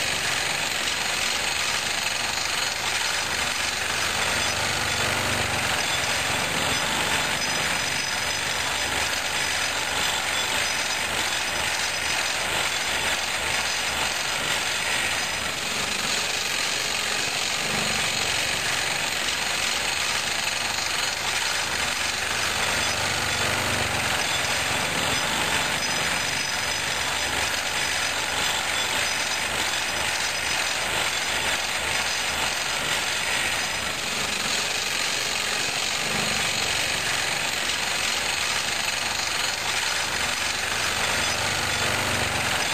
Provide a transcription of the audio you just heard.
(no speech)